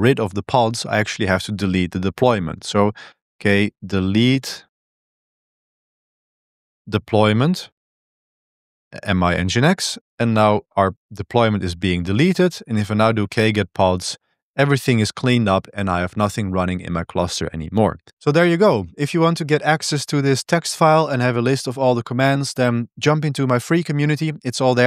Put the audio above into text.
rid of the pods, I actually have to delete the deployment. So, okay, delete deployment my nginx, and now our deployment is being deleted. And if I now do kget pods, everything is cleaned up and I have nothing running in my cluster anymore. So there you go. If you want to get access to this text file and have a list of all the commands, then jump into my free community. It's all there.